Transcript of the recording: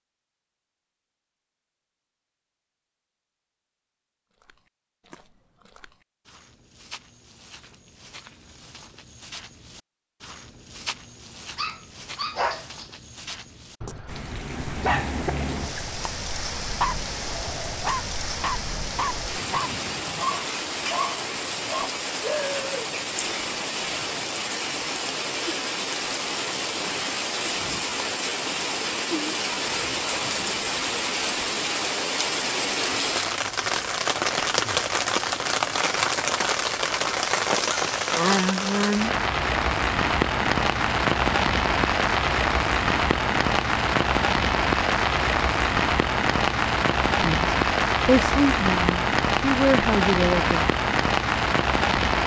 They sleep now. Beware how you awaken.